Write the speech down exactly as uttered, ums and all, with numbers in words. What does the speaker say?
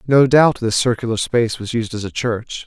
No doubt this circular space was used as a church.